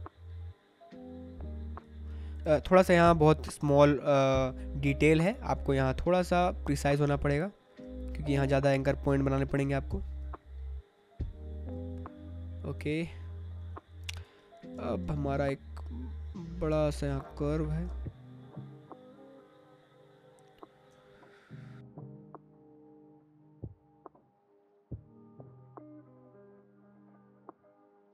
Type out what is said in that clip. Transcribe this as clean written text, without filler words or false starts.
थोड़ा सा यहाँ बहुत स्मॉल डिटेल है, आपको यहाँ थोड़ा सा प्रिसाइज होना पड़ेगा क्योंकि यहाँ ज़्यादा एंकर पॉइंट बनाने पड़ेंगे आपको। ओके, अब हमारा एक बड़ा सा यहाँ कर्व है।